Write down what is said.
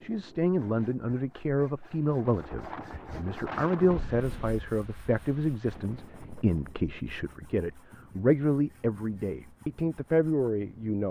She is staying in London under the care of a female relative, and Mr. Armadale satisfies her of the fact of his existence, in case she should forget it, regularly every day. 18th of February, you know.